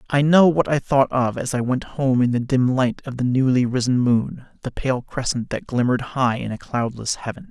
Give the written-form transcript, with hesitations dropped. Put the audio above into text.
I know what I thought of as I went home in the dim light of the newly risen moon, the pale crescent that glimmered high in a cloudless heaven.